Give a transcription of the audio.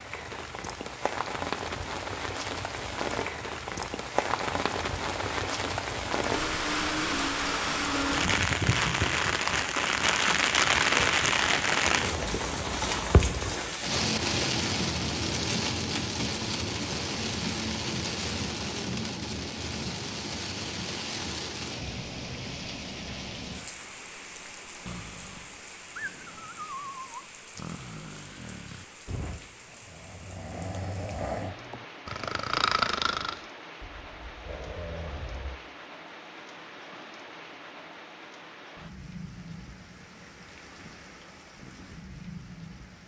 (no speech)